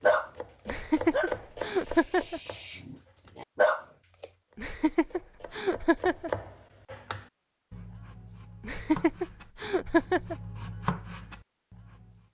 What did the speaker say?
(no speech)